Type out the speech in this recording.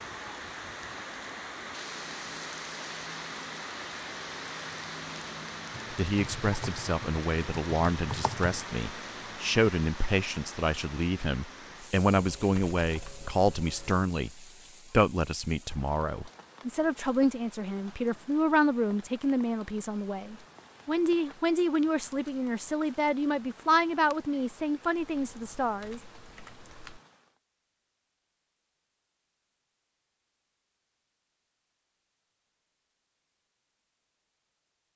that he expressed himself in a way that alarmed and distressed me, showed an impatience that I should leave him, and when I was going away, called to me sternly, "Don't let us meet tomorrow." Instead of troubling to answer him, Peter flew around the room, taking the mantelpiece on the way. Wendy, when you are sleeping in your silly bed, you might be flying about with me, saying funny things to the stars."